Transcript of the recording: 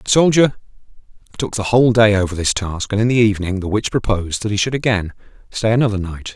Soldier took the whole day over this task, and in the evening the witch proposed that he should again stay another night.